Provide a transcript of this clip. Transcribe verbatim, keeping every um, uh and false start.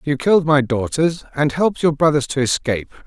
You killed my daughters and helped your brothers to escape.